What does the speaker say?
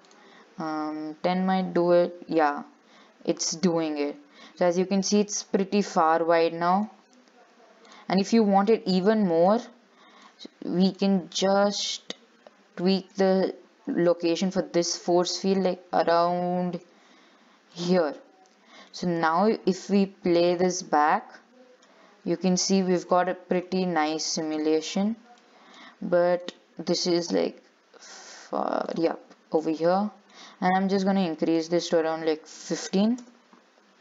10 might do it. Yeah, it's doing it. So as you can see, it's pretty far wide now. And if you want it even more, we can just tweak the location for this force field like around here. So now if we play this back, you can see we've got a pretty nice simulation, but this is like far, yeah, over here. And I'm just going to increase this to around like 15.